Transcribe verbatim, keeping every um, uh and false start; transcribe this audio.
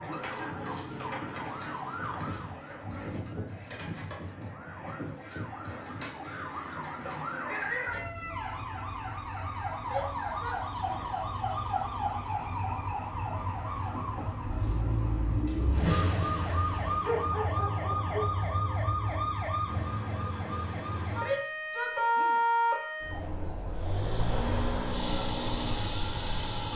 (no speech)